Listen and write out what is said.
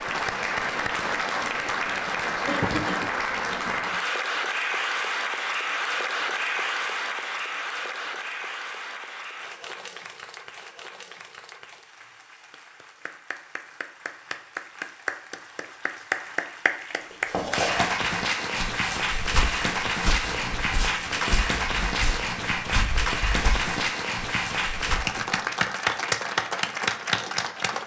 (no speech)